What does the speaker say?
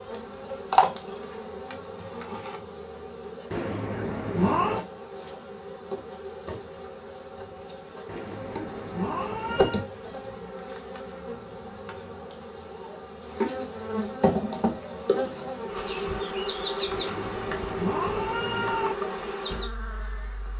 (no speech)